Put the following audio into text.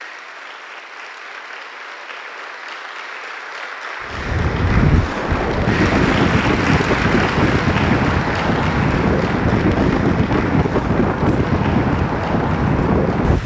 (no speech)